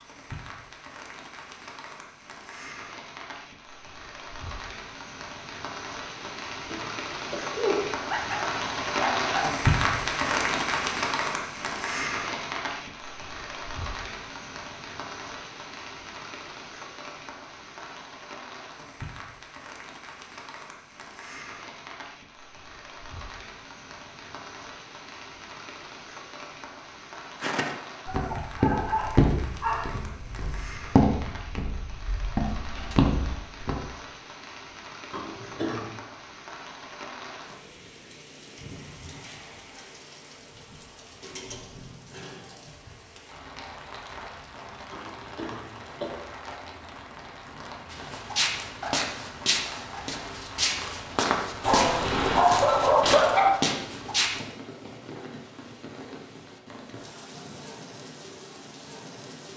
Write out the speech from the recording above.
(no speech)